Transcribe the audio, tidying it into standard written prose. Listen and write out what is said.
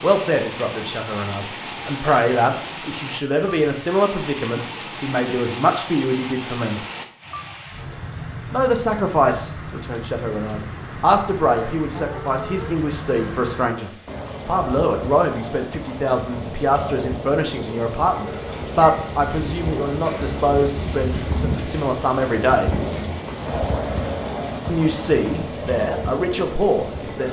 Well said, interrupted Schahrazad, and pray that, if you should ever be in a similar predicament, he may do as much for you as he did for me. No, the sacrifice, returned Schahrazad. Ask Debray if he would sacrifice his English steed for a stranger. Parbleu, at Rome you spent 50,000 piastres in furnishings in your apartment, but I presume you are not disposed to spend a similar sum every day. Can you see, there, are rich or poor?